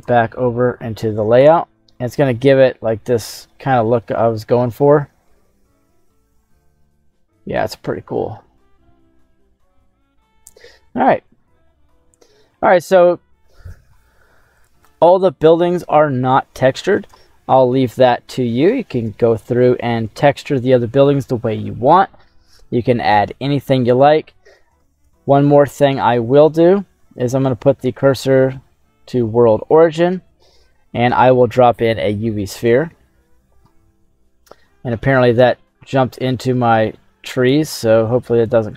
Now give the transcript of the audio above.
back over into the layout. And it's going to give it like this kind of look I was going for. Yeah, it's pretty cool. All right, so all the buildings are not textured. I'll leave that to you. You can go through and texture the other buildings the way you want. You can add anything you like. One more thing I will do is I'm going to put the cursor to world origin, and I will drop in a UV sphere. And apparently that jumped into my trees, so hopefully it doesn't